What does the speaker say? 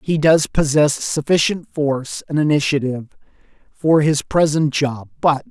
he does possess sufficient force and initiative for his present job, but